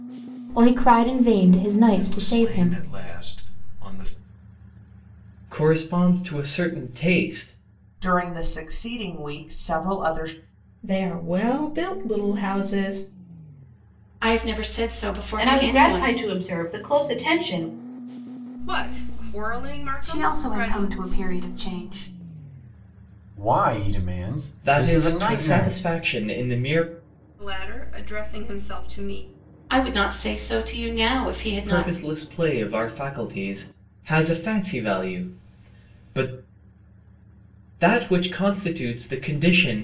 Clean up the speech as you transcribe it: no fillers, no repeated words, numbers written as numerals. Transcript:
while he cried in vain to his knights to shave him. Corresponds to a certain taste. During the succeeding week, several others. They are well-built little houses. I have never said so before to anyone. And I was gratified to observe the close attention. What? Quarreling, Markham? She also had come to a period of change. Why, he demands. That is to satisfaction in the mere latter addressing himself to me. I would not say so to you now if he had not. Purposeless play of our faculties has a fancy value, but that which constitutes the condition